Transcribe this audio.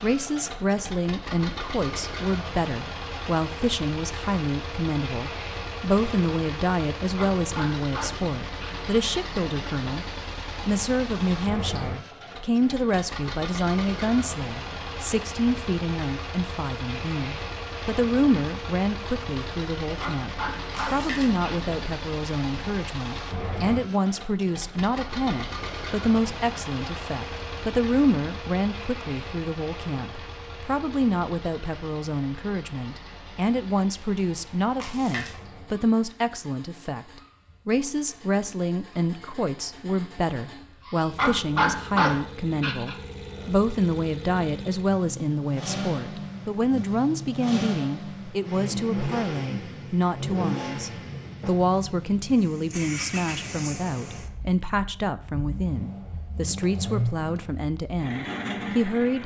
Races, wrestling, and quoits were better, while fishing was highly commendable, both in the way of diet as well as in the way of sport. But a shipbuilder colonel, Meserve of New Hampshire, came to the rescue by designing a gun sleigh 16 feet in length and 5 in the beam. But the rumor ran quickly through the whole camp, probably not without Pepperrell's own encouragement, and at once produced not a panic, but the most excellent effect. Races, wrestling, and quoits were better, while fishing was highly commendable, both in the way of diet as well as in the way of sport. But when the drums began beating, it was to a parley, not to arms. The walls were continually being smashed from without and patched up from within. The streets were ploughed from end to end. He hurried